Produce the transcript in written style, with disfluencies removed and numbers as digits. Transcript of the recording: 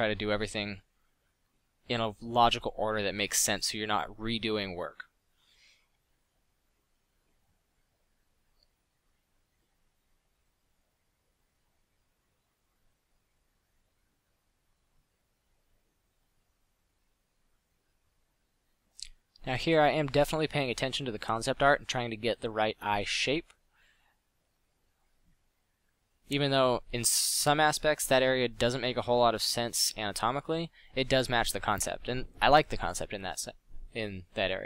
try to do everything in a logical order that makes sense so you're not redoing work. Now here I am definitely paying attention to the concept art and trying to get the right eye shape. Even though in some aspects that area doesn't make a whole lot of sense anatomically, it does match the concept, and I like the concept in that area.